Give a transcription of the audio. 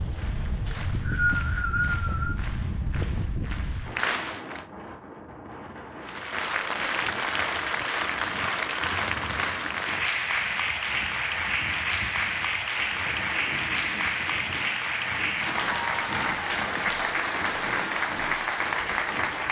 (no speech)